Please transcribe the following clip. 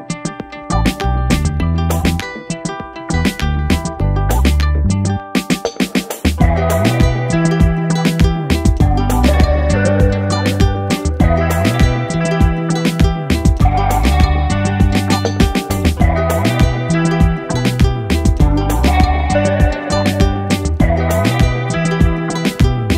(no speech)